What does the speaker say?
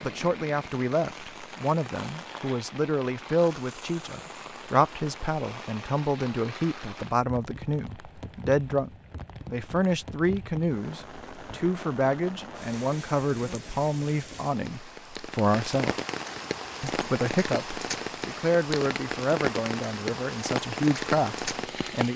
But shortly after we left, one of them, who was literally filled with chicha, dropped his paddle and tumbled into a heap at the bottom of the canoe, dead drunk. They furnished 3 canoes, 2 for baggage and 1 covered with a palm leaf awning for ourselves. With a hiccup, declared we would be forever going down the river in such a huge craft, and the